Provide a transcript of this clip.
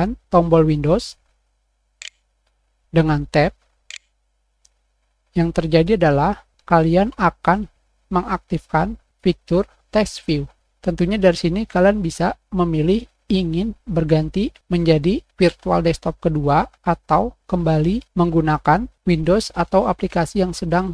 tombol Windows dengan tab, yang terjadi adalah kalian akan mengaktifkan fitur text view. Tentunya dari sini kalian bisa memilih ingin berganti menjadi virtual desktop kedua atau kembali menggunakan Windows atau aplikasi yang sedang